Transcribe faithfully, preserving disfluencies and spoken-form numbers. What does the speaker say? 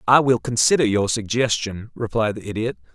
"I will consider your suggestion," replied the idiot.